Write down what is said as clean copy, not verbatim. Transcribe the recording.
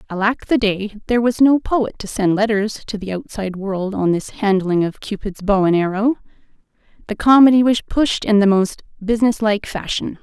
Alack the day, there was no poet to send letters to the outside world on this handling of Cupid's bow and arrow. The comedy was pushed in the most businesslike fashion.